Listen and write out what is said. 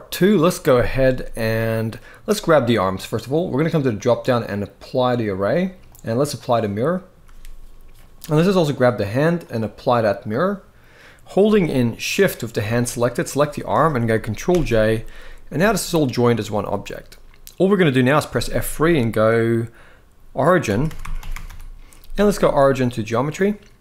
2, let's go ahead and let's grab the arms. First of all, we're going to come to the drop down and apply the array, and let's apply the mirror. And let's also grab the hand and apply that mirror. Holding in shift with the hand selected, select the arm and go Control J, and now this is all joined as one object. All we're going to do now is press F3 and go origin, and let's go origin to geometry.